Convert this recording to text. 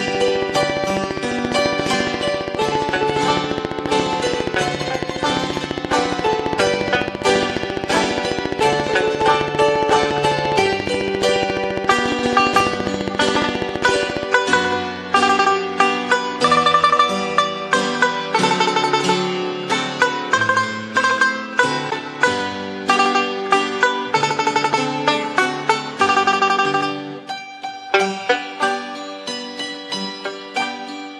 (no speech)